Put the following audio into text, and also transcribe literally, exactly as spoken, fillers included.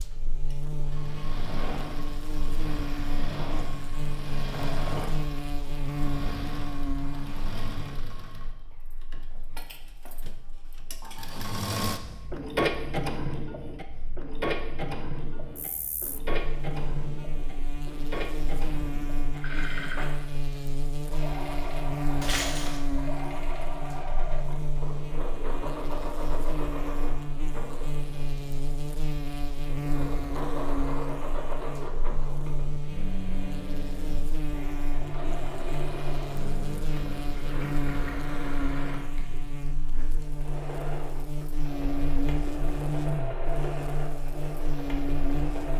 (no speech)